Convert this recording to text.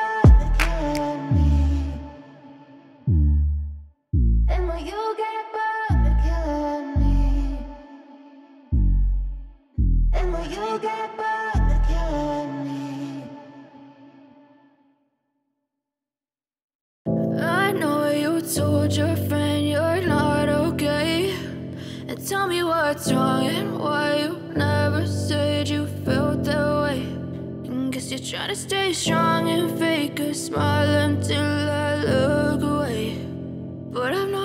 I know you told your friend you're not okay, and tell me what's wrong and why you never said you felt that way. And guess you're trying to stay strong and fake a smile until I look away, but I'm not